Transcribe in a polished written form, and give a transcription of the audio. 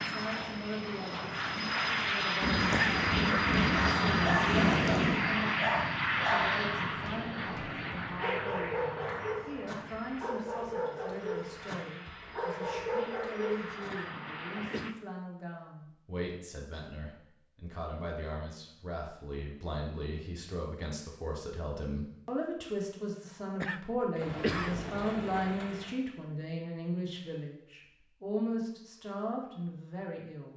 So much more we are discussing today about so let's open up so let's examine the hardware world. Here, Francis is a terrible story of a shriveled old Jew in a greasy flannel gown. Wait, said Ventnor, and caught him by the arms. Wrathfully, blindly, he strove against the force that held him. Oliver Twist was the son of a poor lady who was found lying in the street one day in an English village, almost starved and very ill.